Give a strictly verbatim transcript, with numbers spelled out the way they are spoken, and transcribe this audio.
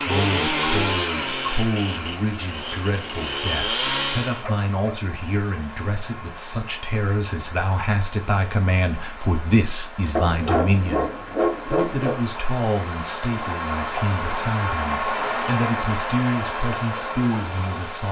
Cold, rigid, dreadful death, set up thine altar here, and dress it with such terrors as thou hast at thy command, for this is thy dominion. Note that it was tall and stately when it came beside him, and that its mysterious presence filled him with a solemn